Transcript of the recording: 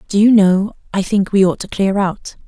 Do you know, I think we ought to clear out.